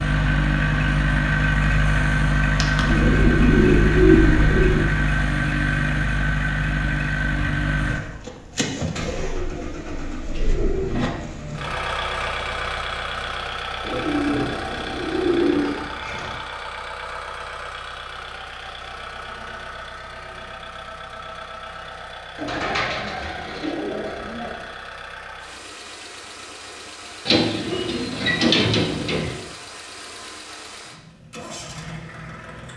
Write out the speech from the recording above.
(no speech)